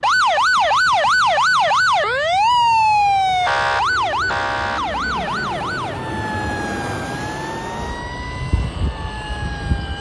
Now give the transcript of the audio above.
(no speech)